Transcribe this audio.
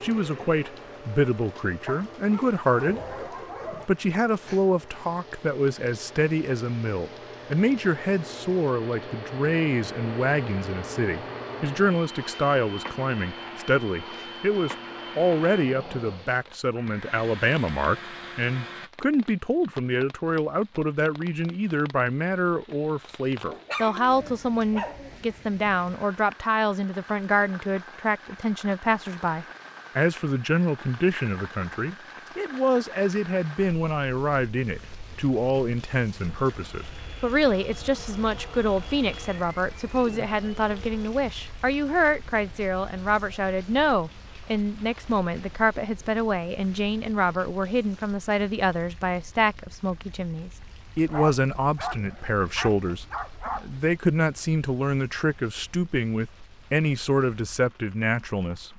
She was a quite biddable creature, and good-hearted, but she had a flow of talk that was as steady as a mill, and made your head soar like the drays and wagons in a city. His journalistic style was climbing steadily. It was already up to the back settlement Alabama mark, and couldn't be told from the editorial output of that region either by matter or flavor. They'll howl till someone gets them down, or drop tiles into the front garden to attract attention of passersby. As for the general condition of the country, it was as it had been when I arrived in it, to all intents and purposes. But really, it's just as much good old Phoenix, said Robert. Suppose it hadn't thought of getting the wish. Are you hurt? Cried Cyril, and Robert shouted, no! And next moment, the carpet had sped away, and Jane and Robert were hidden from the sight of the others by a stack of smoky chimneys. It was an obstinate pair of shoulders. They could not seem to learn the trick of stooping with any sort of deceptive naturalness.